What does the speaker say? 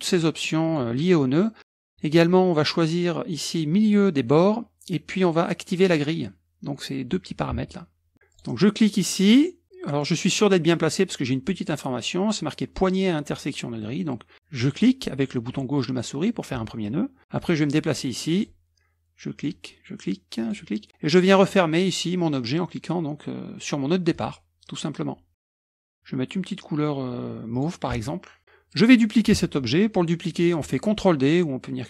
ces options liées au nœud. Également, on va choisir ici milieu des bords, et puis on va activer la grille. Donc c'est 2 petits paramètres là. Donc je clique ici, alors je suis sûr d'être bien placé parce que j'ai une petite information, c'est marqué poignée à intersection de grille, donc je clique avec le bouton gauche de ma souris pour faire un premier nœud. Après je vais me déplacer ici, je clique, et je viens refermer ici mon objet en cliquant donc sur mon nœud de départ, tout simplement. Je vais mettre une petite couleur mauve par exemple. Je vais dupliquer cet objet. Pour le dupliquer, on fait CTRL D, ou on peut venir